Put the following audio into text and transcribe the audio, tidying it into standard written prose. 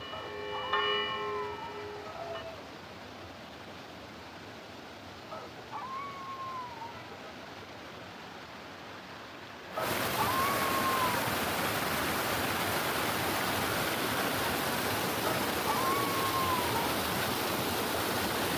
(no speech)